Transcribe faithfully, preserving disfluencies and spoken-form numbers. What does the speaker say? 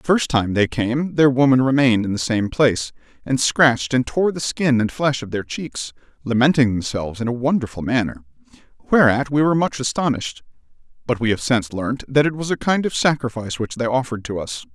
First time they came, their woman remained in the same place, and scratched and tore the skin and flesh of their cheeks, lamenting themselves in a wonderful manner. Whereat we were much astonished. But we have since learnt that it was a kind of sacrifice which they offered to us.